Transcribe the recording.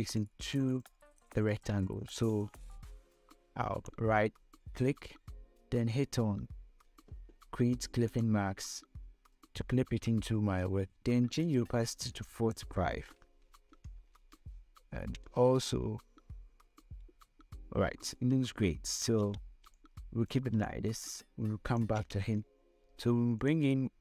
into the rectangle. So I'll right click, then hit on create clipping marks to clip it into my work. Then change the opacity to 45, and also alright, it looks great. So we'll keep it like this. We'll come back to him. So we'll bring in